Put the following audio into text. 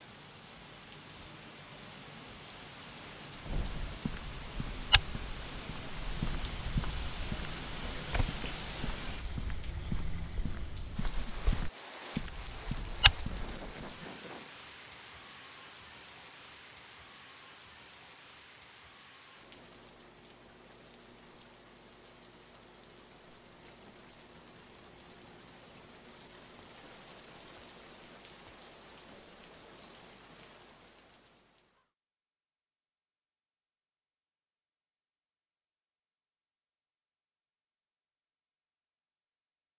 (no speech)